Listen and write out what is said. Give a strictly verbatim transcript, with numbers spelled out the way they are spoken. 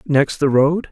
Next the road?